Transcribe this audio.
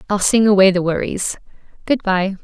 I'll sing away the worries. Goodbye.